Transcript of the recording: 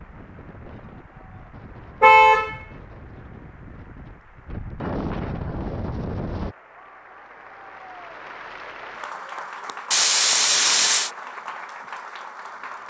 (no speech)